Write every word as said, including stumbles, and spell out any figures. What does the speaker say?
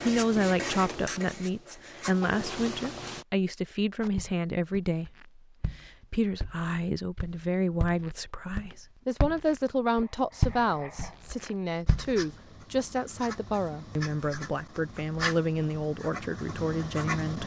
He knows I like chopped up nut meats, and last winter I used to feed from his hand every day. Peter's eyes opened very wide with surprise. There's one of those little round tots of owls sitting there, too, just outside the burrow. A member of the blackbird family living in the old orchard, retorted Jenny Wren.